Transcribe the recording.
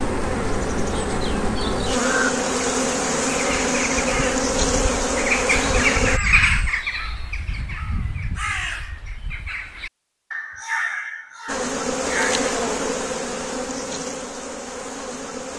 (no speech)